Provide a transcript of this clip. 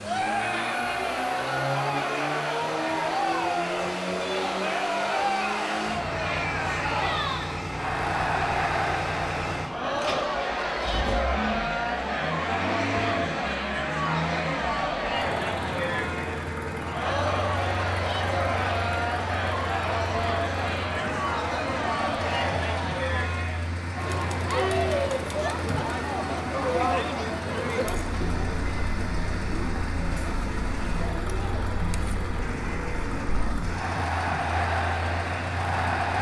(no speech)